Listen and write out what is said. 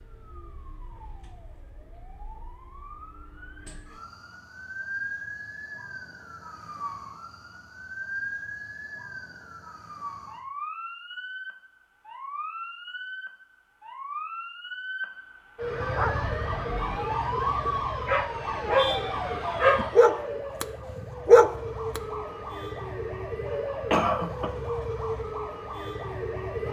(no speech)